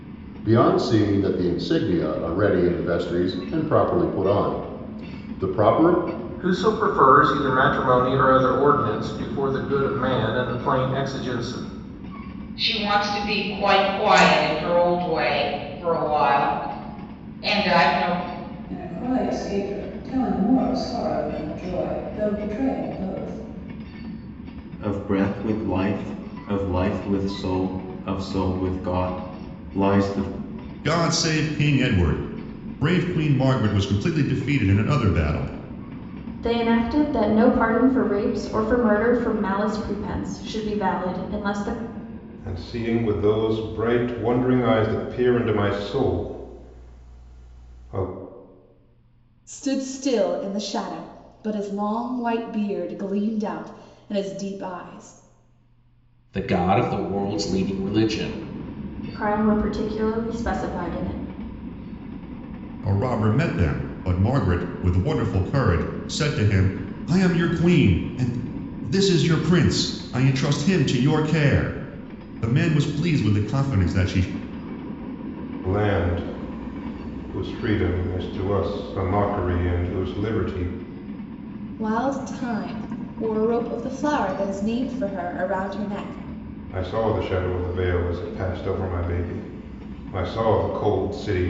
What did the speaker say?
Beyond seeing that the insignia are ready in the vestries and properly put on, the proper whoso prefers either matrimony or other ordinance before the good of man and the plain exigency. She wants to be quite quiet in her old way for a while, and I cry escaped her, telling more of sorrow than of joy, though betraying both. Of breath with life, of life with soul, of soul with God, lies the God save King Edward. Brave Queen Margaret was completely defeated in another battle. They enacted that no pardon for rapes or for murder for malice prepense should be valid unless the... And seeing with those bright, wondering eyes that peer into my soul, stood still in the shadow, but his long white beard gleamed out in his deep eyes. The God of the world's leading religion. The crime were particularly specified in it. A robber met them, but Margaret, with wonderful courage, said to him, I am your queen, and this is your prince. I entrust him to your care. The man was pleased with the confidence that she... Land, whose freedom is to us a mockery and whose liberty... Wild Thyme wore a rope of the flower that is named for her around her neck. I saw the shadow of the veil as it passed over my baby. I saw the cold city